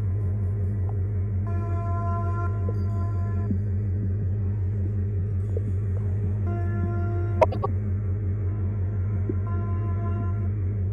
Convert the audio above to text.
(no speech)